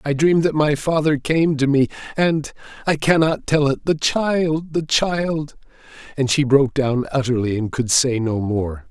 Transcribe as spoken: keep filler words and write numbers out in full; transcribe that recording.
I dreamed that my father came to me, and I cannot tell it. The child, the child!" And she broke down utterly and could say no more.